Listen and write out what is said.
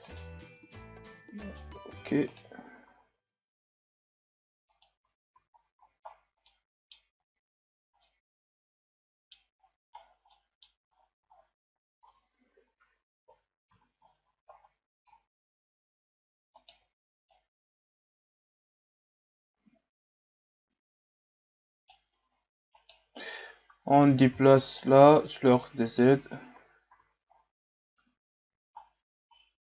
Ok. On déplace là sur l'ordre des Z.